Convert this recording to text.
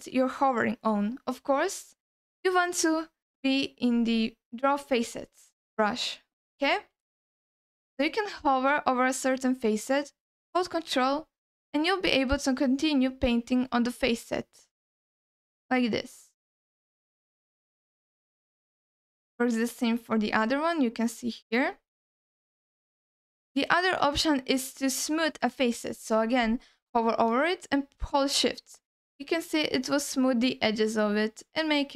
you're hovering on. Of course, you want to be in the draw facets brush, okay? So you can hover over a certain facet, hold Control, and you'll be able to continue painting on the facet, like this. Works the same for the other one, you can see here. The other option is to smooth a facet. So again, hover over it and hold Shift. You can see it will smooth the edges of it and make